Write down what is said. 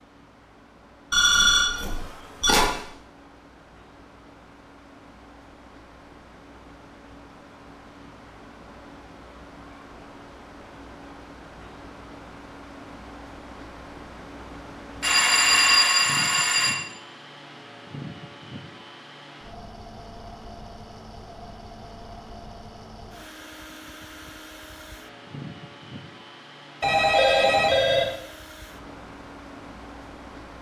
(no speech)